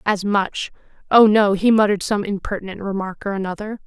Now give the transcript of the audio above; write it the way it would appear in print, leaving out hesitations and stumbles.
as much. "Oh no," he muttered some impertinent remark or another.